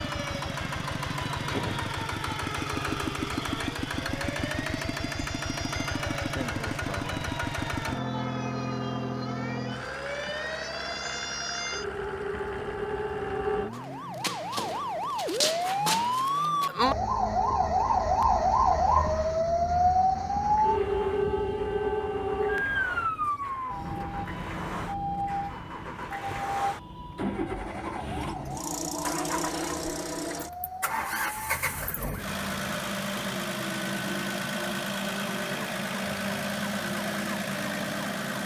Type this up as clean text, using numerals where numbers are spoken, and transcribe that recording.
(no speech)